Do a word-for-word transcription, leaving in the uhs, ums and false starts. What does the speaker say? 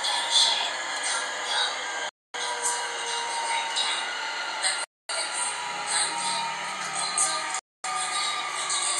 (no speech)